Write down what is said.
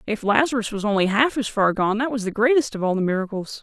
If Lazarus was only half as far gone, that was the greatest of all the miracles.